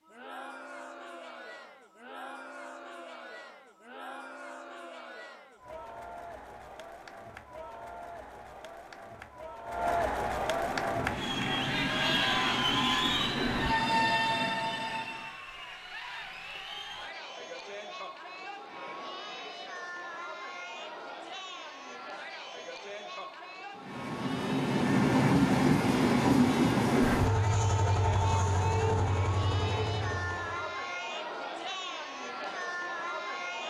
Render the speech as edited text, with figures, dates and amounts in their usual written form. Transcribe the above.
(no speech)